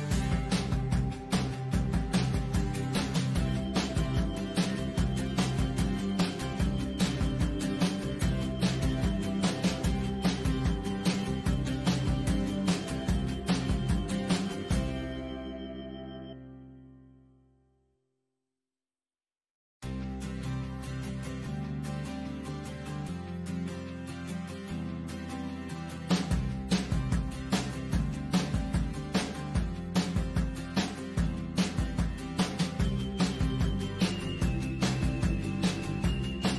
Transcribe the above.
(no speech)